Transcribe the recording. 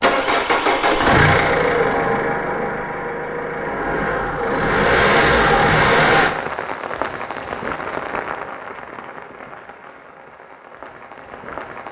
(no speech)